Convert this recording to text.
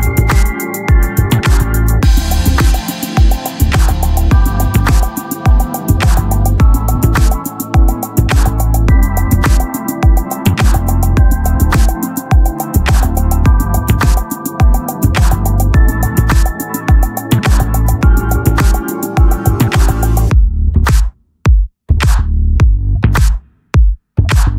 (no speech)